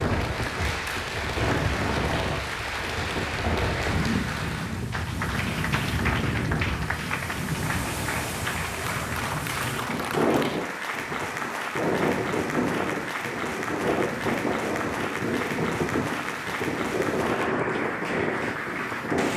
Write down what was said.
(no speech)